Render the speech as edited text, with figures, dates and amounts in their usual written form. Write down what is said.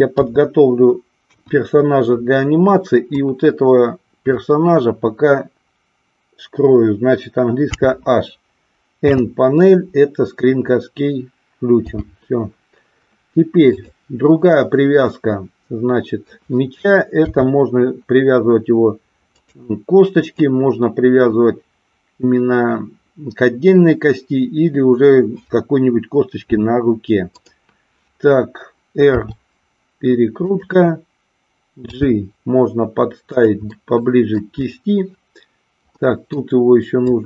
Я подготовлю персонажа для анимации, и вот этого персонажа пока скрою. Значит, английское H. N панель это Screen Cascade включен. Все. Теперь другая привязка, значит, мяча. Это можно привязывать его к косточке, можно привязывать именно к отдельной кости или уже какой-нибудь косточке на руке. Так, R перекрутка, G можно подставить поближе к кисти. Так, тут его еще нужно